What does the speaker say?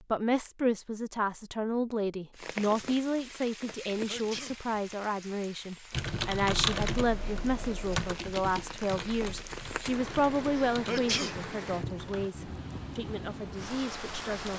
But Miss Spruce was a taciturn old lady, not easily excited to any show of surprise or admiration, and as she had lived with Mrs. Roper for the last 12 years, she was probably well acquainted with her daughter's ways. Treatment of a disease which does not